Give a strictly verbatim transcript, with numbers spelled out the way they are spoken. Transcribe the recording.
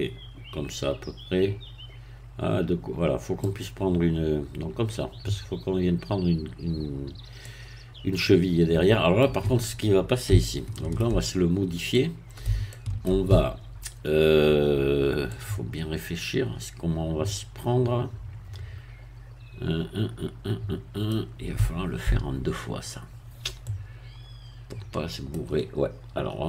Et comme ça à peu près. Ah, de, voilà, faut qu'on puisse prendre une... Non, comme ça, parce qu'il faut qu'on vienne prendre une, une, une cheville derrière. Alors là, par contre, ce qui va passer ici. Donc là, on va se le modifier. On va... Euh, faut bien réfléchir à comment on va s'y prendre. Un, un, un, un, un, un. Il va falloir le faire en deux fois, ça. Pour pas se bourrer. Ouais, alors...